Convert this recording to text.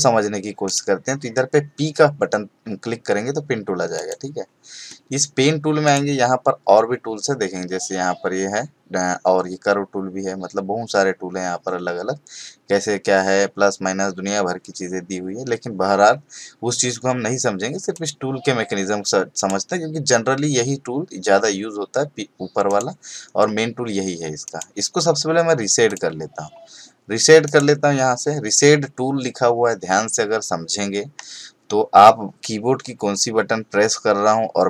समझने की कोशिश करते हैं। तो इधर पे P का बटन क्लिक करेंगे तो पेन टूल आ जाएगा, ठीक है। इस पेन टूल में आएंगे, यहाँ पर और भी टूल्स है, देखेंगे जैसे यहाँ पर ये है और ये कर्व टूल भी है, मतलब बहुत सारे टूल हैं यहाँ पर अलग अलग, कैसे क्या है, प्लस माइनस दुनिया भर की चीज़ें दी हुई है। लेकिन बहरहाल उस चीज़ को हम नहीं समझेंगे, सिर्फ इस टूल के मैकेनिज्म समझते हैं, क्योंकि जनरली यही टूल ज़्यादा यूज़ होता है ऊपर वाला, और मेन टूल यही है इसका। इसको सबसे पहले मैं रीसेट कर लेता हूँ, यहाँ से रीसेट टूल लिखा हुआ है। ध्यान से अगर समझेंगे तो आप कीबोर्ड की कौन सी बटन प्रेस कर रहा हूं और